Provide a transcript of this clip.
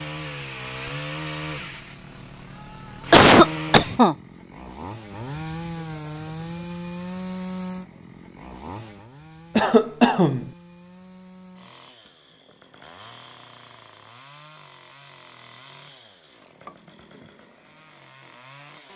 (no speech)